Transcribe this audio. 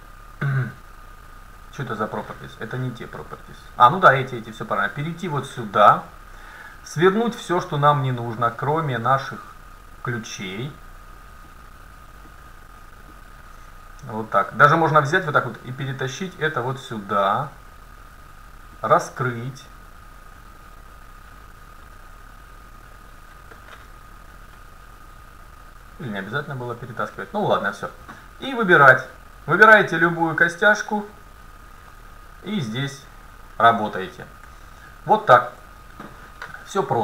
Что это за properties? Это не те properties. Ну да, эти, все правильно. Перейти вот сюда, свернуть все, что нам не нужно, кроме наших ключей. Вот так. Даже можно взять вот так вот и перетащить это вот сюда. Раскрыть. Или не обязательно было перетаскивать. Ну ладно, все. И выбирать. Выбираете любую костяшку. И здесь работаете. Вот так. Все просто.